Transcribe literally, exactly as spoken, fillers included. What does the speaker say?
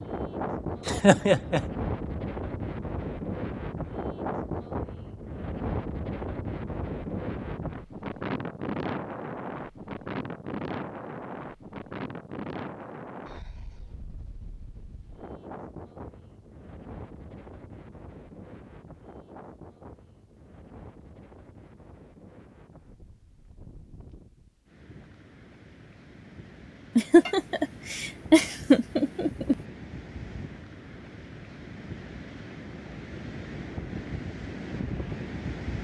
(no speech)